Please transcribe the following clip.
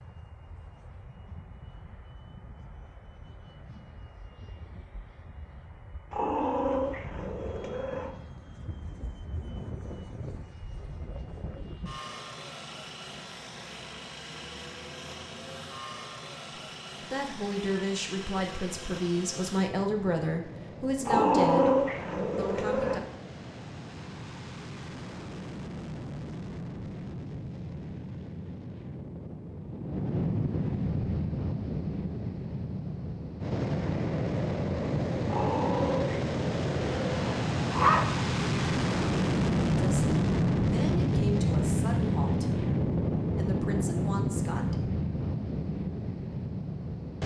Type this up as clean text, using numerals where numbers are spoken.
That holy dervish, replied Prince Perviz, was my elder brother, who is now dead, though how he died. Then it came to a sudden halt, and the prince at once got